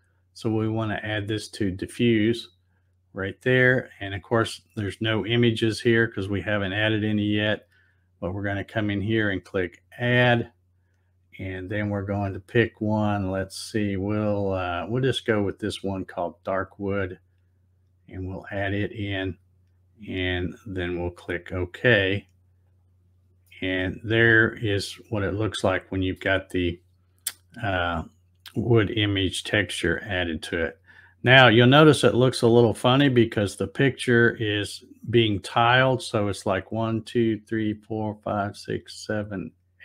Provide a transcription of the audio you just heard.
So we want to add this to diffuse right there. And of course, there's no images here because we haven't added any yet. But we're going to come in here and click add. And then we're going to pick one. Let's see, we'll just go with this one called Dark Wood. And we'll add it in. And then we'll click OK. And there is what it looks like when you've got the wood image texture added to it. Now you'll notice it looks a little funny because the picture is being tiled. So it's like 1, 2, 3, 4, 5, 6, 7,